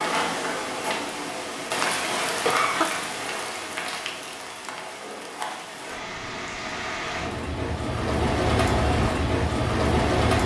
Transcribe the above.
(no speech)